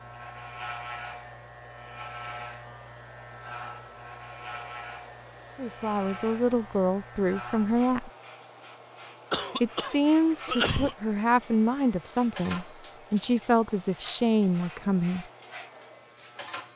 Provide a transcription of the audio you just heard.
Her flower the little girl threw from her lap. It seemed to put her half in mind of something, and she felt as if shame were coming.